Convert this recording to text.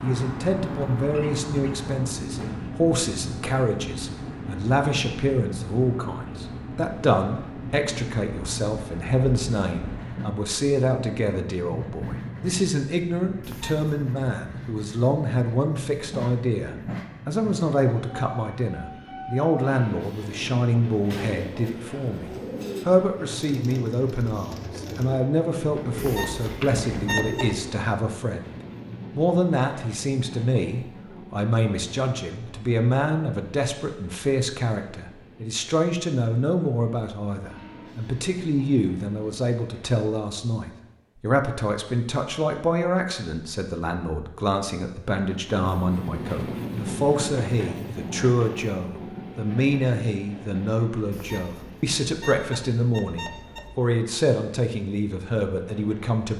He is intent upon various new expenses, horses and carriages, and lavish appearance of all kinds. That done, extricate yourself in heaven's name, and we'll see it out together, dear old boy. This is an ignorant, determined man who has long had one fixed idea. As I was not able to cut my dinner, the old landlord with the shining bald head did it for me. Herbert received me with open arms, and I have never felt before so blessedly what it is to have a friend. More than that, he seems to me, I may misjudge him, to be a man of a desperate and fierce character. It is strange to know no more about either, and particularly you, than I was able to tell last night. Your appetite's been touched like by your accident, said the landlord, glancing at the bandaged arm under my coat. The falser he, the truer Joe, the meaner he, the nobler Joe. We sit at breakfast in the morning, for he had said on taking leave of Herbert that he would come to